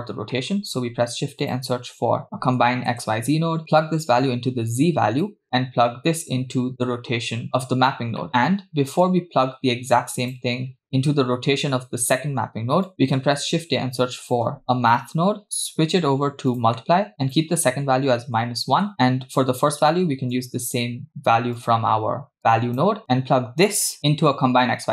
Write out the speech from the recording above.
the rotation. So we press Shift A and search for a combined XYZ node, plug this value into the Z value, and plug this into the rotation of the mapping node. And before we plug the exact same thing into the rotation of the second mapping node, we can press Shift A and search for a math node, switch it over to multiply, and keep the second value as -1. And for the first value, we can use the same value from our value node and plug this into a combined XYZ